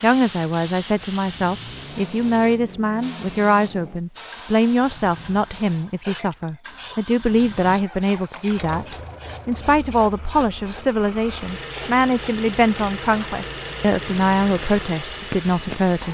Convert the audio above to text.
Young as I was, I said to myself, if you marry this man with your eyes open, blame yourself, not him, if you suffer. I do believe that I have been able to do that. In spite of all the polish of civilization, man is simply bent on conquest. A bit of denial or protest did not occur to him.